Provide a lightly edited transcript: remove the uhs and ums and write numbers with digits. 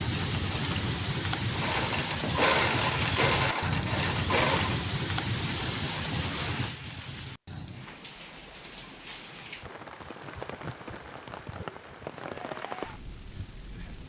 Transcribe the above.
(no speech)